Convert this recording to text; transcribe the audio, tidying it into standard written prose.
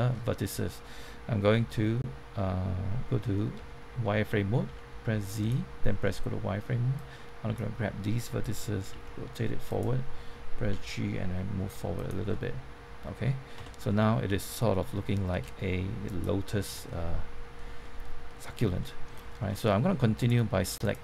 vertices. I'm going to go to wireframe mode, press Z, then press go to wireframe mode. I'm going to grab these vertices, rotate it forward, press G, and then move forward a little bit. Okay, so now it is sort of looking like a lotus succulent. Right, so I'm going to continue by selecting